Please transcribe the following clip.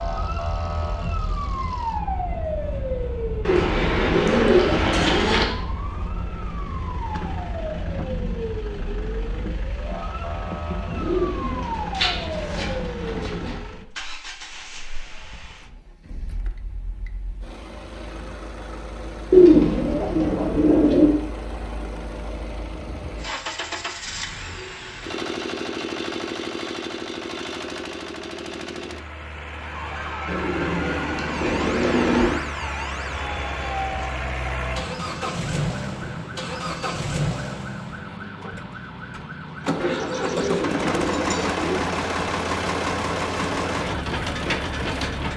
(no speech)